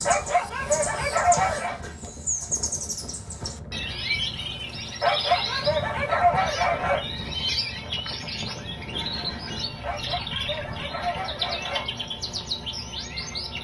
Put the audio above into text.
(no speech)